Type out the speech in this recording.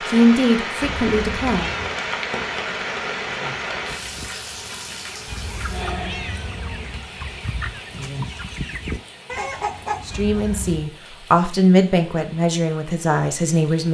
to indeed frequently declare. Stream and sea, often mid-banquet, measuring with his eyes his neighbor's